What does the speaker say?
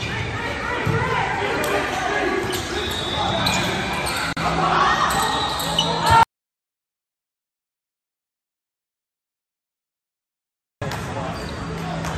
(no speech)